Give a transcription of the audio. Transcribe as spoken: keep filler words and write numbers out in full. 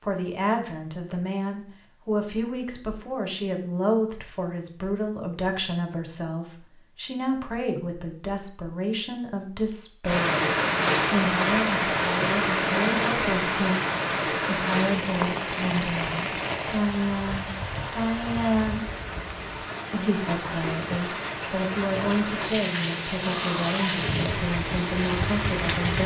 for the advent of the man who a few weeks before she had loathed for his brutal abduction of herself, she now prayed with the desperation of despair, and knowing that the very hopelessness, the tired voice wondering, "Diane, Diane," he said quietly, "but if you are going to stay you must take off your wedding dress and put on something more comfortable than this."